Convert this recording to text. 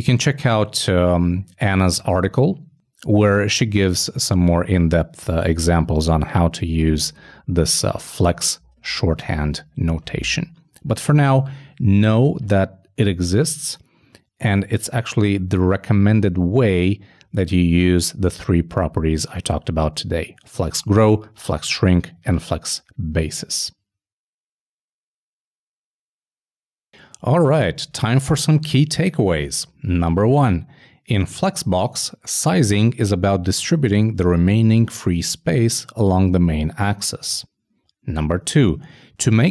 You can check out Anna's article, where she gives some more in-depth examples on how to use this flex shorthand notation. But for now, know that it exists, and it's actually the recommended way that you use the 3 properties I talked about today: flex grow, flex shrink, and flex basis. All right, time for some key takeaways. Number 1, in Flexbox, sizing is about distributing the remaining free space along the main axis. Number 2, to make